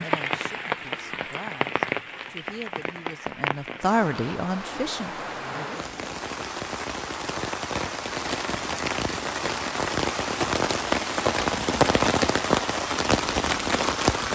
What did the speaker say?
but I shouldn't be surprised to hear that he was an authority on fishing.